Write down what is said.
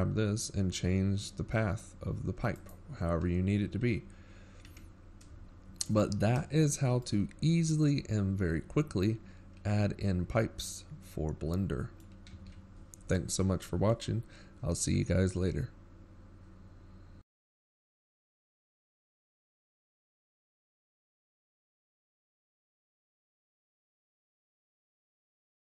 grab this and change the path of the pipe however you need it to be. But that is how to easily and very quickly add in pipes for Blender. Thanks so much for watching. I'll see you guys later.